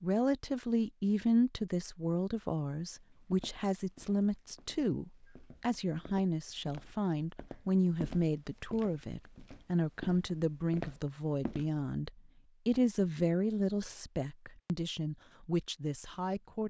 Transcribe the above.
relatively even to this world of ours, which has its limits too, as your Highness shall find when you have made the tour of it, and are come to the brink of the void beyond. It is a very little speck condition which this high court